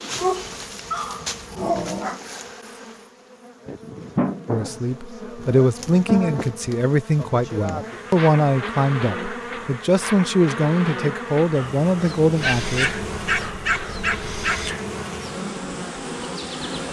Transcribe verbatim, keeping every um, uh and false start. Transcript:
Or asleep, but it was blinking and could see everything quite well. One Eye climbed up, but just when she was going to take hold of one of the golden apples,